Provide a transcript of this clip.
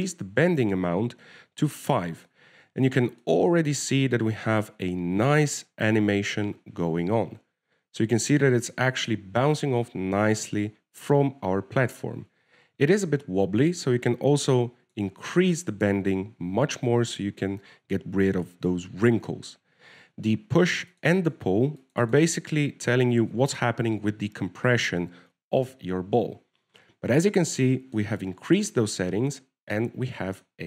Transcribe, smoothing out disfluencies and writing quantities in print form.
the bending amount to 5. And you can already see that we have a nice animation going on. So you can see that it's actually bouncing off nicely from our platform. It is a bit wobbly, so you can also increase the bending much more so you can get rid of those wrinkles. The push and the pull are basically telling you what's happening with the compression of your ball. But as you can see, we have increased those settings and we have a